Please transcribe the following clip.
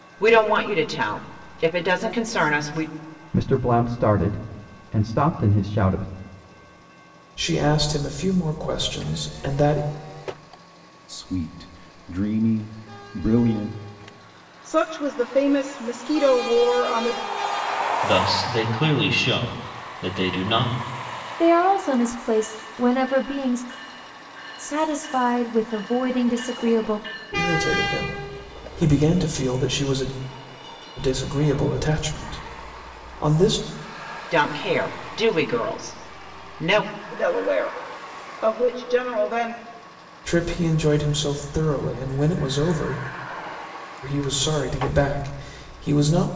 We don't want you to tell. If it doesn't concern us, we... Mr. Blount started and stopped in his shout of... She asked him a few more questions, and that... Sweet, dreamy, brilliant. Such was the famous mosquito war on the... Thus, they clearly show that they do not. They are also misplaced whenever beings satisfied with avoiding disagreeable... irritated him. He began to feel that she was a disagreeable attachment. On this... Don't care, do we, girls? No. Delaware, of which General Van... trip he enjoyed himself thoroughly, and when it was over, he was sorry to get back. He was not